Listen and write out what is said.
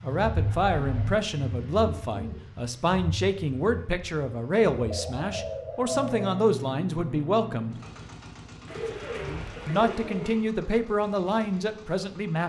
A rapid-fire impression of a glove fight, a spine-shaking word picture of a railway smash, or something on those lines would be welcome. Not to continue the paper on the lines at presently mapped.